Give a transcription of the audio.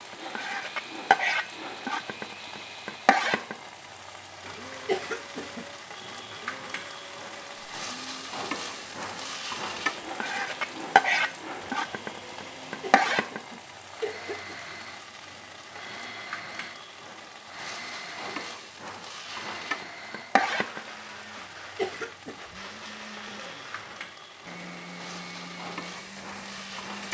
(no speech)